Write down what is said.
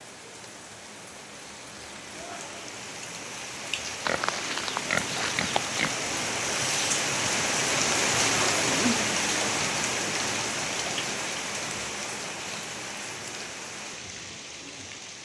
(no speech)